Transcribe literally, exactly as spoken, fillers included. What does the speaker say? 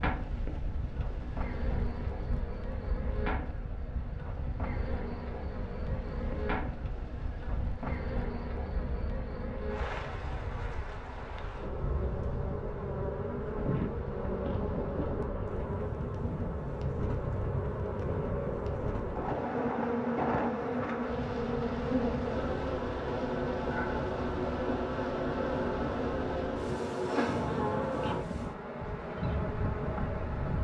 (no speech)